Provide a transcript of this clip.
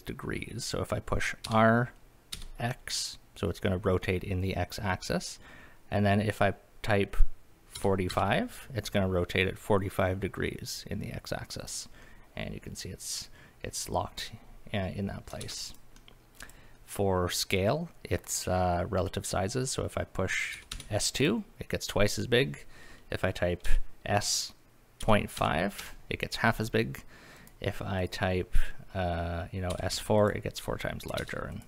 degrees. So if I push RX, so it's going to rotate in the x-axis. And then if I type 45, it's going to rotate at 45 degrees in the x-axis. And you can see it's locked in that place. For scale, it's relative sizes. So if I push S2, it gets twice as big. If I type S.5, it gets half as big. If I type S4, it gets 4 times larger, and